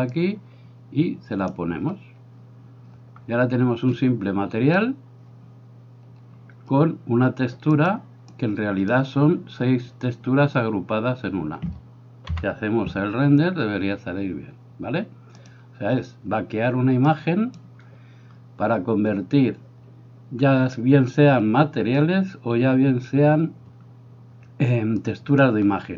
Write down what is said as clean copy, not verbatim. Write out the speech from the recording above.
aquí y se la ponemos. Y ahora tenemos un simple material con una textura que en realidad son 6 texturas agrupadas en una. Si hacemos el render debería salir bien, ¿vale? O sea, es vaquear una imagen para convertir, ya bien sean materiales o ya bien sean texturas de imagen.